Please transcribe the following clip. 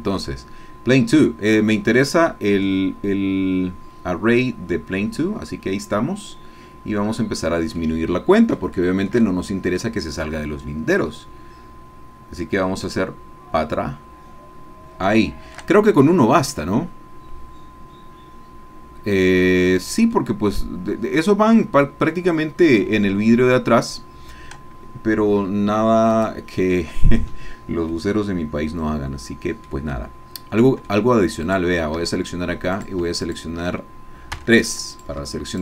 Entonces, plane 2, me interesa el array de plane 2, así que ahí estamos. Y vamos a empezar a disminuir la cuenta, porque obviamente no nos interesa que se salga de los linderos. Así que vamos a hacer para atrás. Ahí. Creo que con uno basta, ¿no? Sí, porque pues eso van prácticamente en el vidrio de atrás. Pero nada que los buceros de mi país no hagan. Así que pues nada. Algo adicional, vea. Voy a seleccionar acá y voy a seleccionar 3 para la selección